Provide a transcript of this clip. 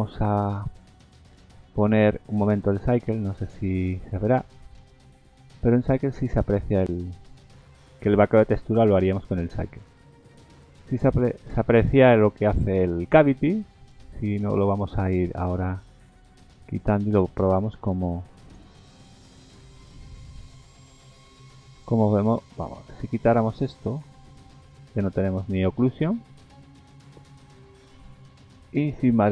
Vamos a poner un momento el cycle, no sé si se verá, pero en cycle sí se aprecia que el backup de textura lo haríamos con el cycle. Sí se aprecia lo que hace el cavity, si no lo vamos a ir ahora quitando y lo probamos como vemos. Vamos, si quitáramos esto, ya no tenemos ni occlusion. Y si